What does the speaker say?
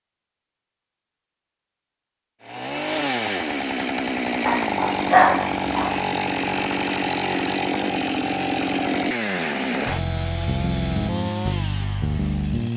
(no speech)